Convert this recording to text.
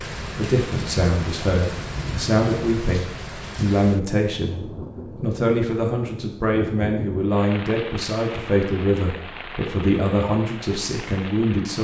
A different sound was heard, a sound of weeping and lamentation, not only for the hundreds of brave men who were lying dead beside the fatal river, but for the other hundreds of sick and wounded